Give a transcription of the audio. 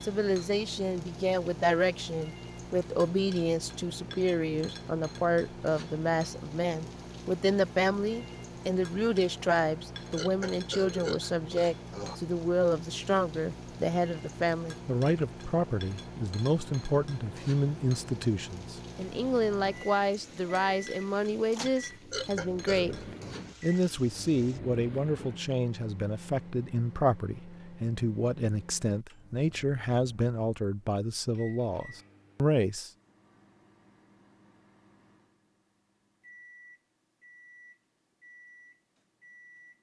Civilization began with direction, with obedience to superiors on the part of the mass of men. Within the family and the rudest tribes, the women and children were subject to the will of the stronger, the head of the family. The right of property is the most important of human institutions. In England, likewise, the rise in money wages has been great. In this we see what a wonderful change has been effected in property, and to what an extent nature has been altered by the civil laws. Race.